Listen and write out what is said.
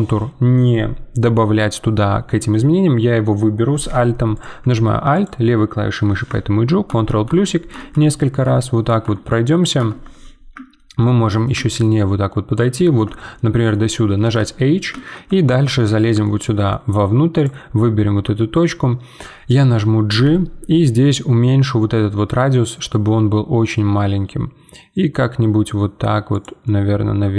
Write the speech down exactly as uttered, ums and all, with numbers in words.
контур не добавлять туда к этим изменениям, я его выберу с альтом, нажимаю Alt, левой клавишей мыши по этому эйджу, контрол плюсик несколько раз, вот так вот пройдемся. Мы можем еще сильнее вот так вот подойти, вот, например, до сюда, нажать H, и дальше залезем вот сюда вовнутрь, выберем вот эту точку, я нажму G, и здесь уменьшу вот этот вот радиус, чтобы он был очень маленьким. И как-нибудь вот так вот, наверное, наверх.